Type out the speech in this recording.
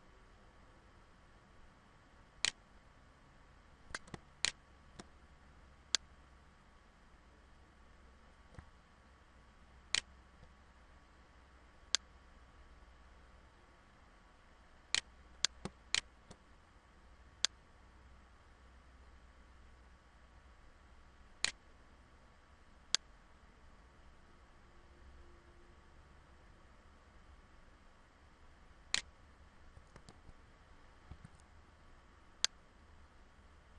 (no speech)